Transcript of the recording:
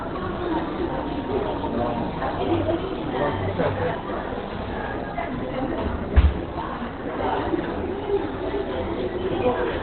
(no speech)